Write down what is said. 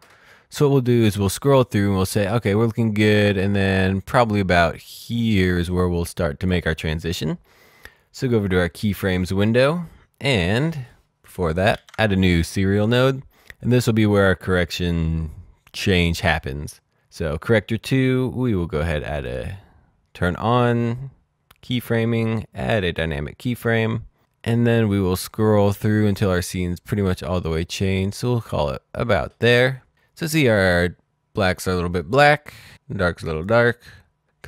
So what we'll do is we'll scroll through and we'll say, okay, we're looking good. And then probably about here is where we'll start to make our transition. So go over to our keyframes window, and before that, add a new serial node. And this will be where our correction change happens. So corrector 2, we will go ahead and add a turn on keyframing, add a dynamic keyframe, and then we will scroll through until our scene's pretty much all the way changed. So we'll call it about there. So see, our blacks are a little bit black, dark's a little dark.